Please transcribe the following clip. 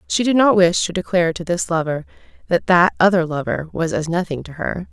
She did not wish to declare to this lover that that other lover was as nothing to her.